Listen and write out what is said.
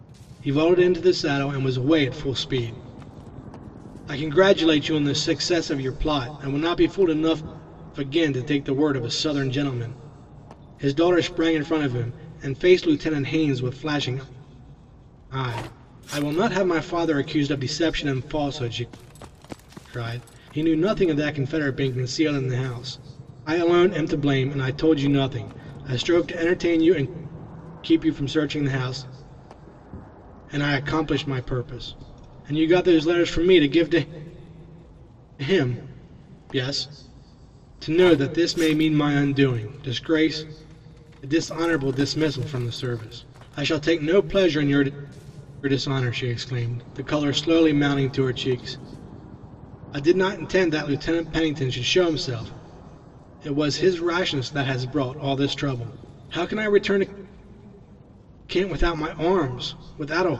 He vaulted into the saddle and was away at full speed. I congratulate you on the success of your plot, and will not be fooled enough again to take the word of a Southern gentleman. His daughter sprang in front of him, and faced Lieutenant Haines with flashing eye. I will not have my father accused of deception and falsehood, she cried. He knew nothing of that Confederate being concealed in the house. I alone am to blame, and I told you nothing. I strove to entertain you and keep you from searching the house, and I accomplished my purpose. And you got those letters from me to give to him. Yes. To know that this may mean my undoing, disgrace, a dishonorable dismissal from the service. I shall take no pleasure in your dishonor, she exclaimed, the color slowly mounting to her cheeks. I did not intend that Lieutenant Pennington should show himself. It was his rashness that has brought all this trouble. How can I return to Kent without my arms, without a